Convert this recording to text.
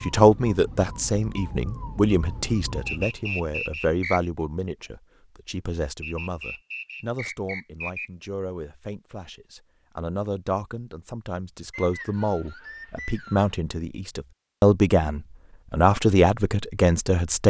She told me that same evening, William had teased her to let him wear a very valuable miniature that she possessed of your mother. Another storm enlightened Jura with faint flashes, and another darkened and sometimes disclosed the Mole, a peaked mountain to the east of. Hell began, and after the advocate against her had stayed